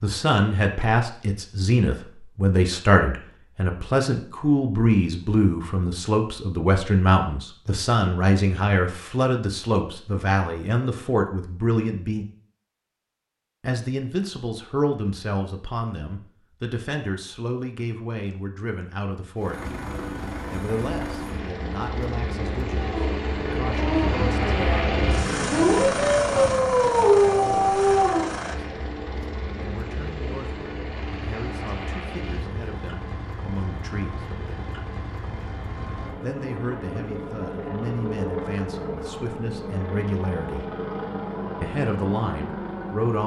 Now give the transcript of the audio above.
The sun had passed its zenith when they started, and a pleasant cool breeze blew from the slopes of the western mountains. The sun, rising higher, flooded the slopes, the valley, and the fort with brilliant beams. As the Invincibles hurled themselves upon them, the defenders slowly gave way and were driven out of the fort. Nevertheless, they did not relax his vigilance. Then they heard the heavy thud of many men advancing with swiftness and regularity. Ahead of the line rode on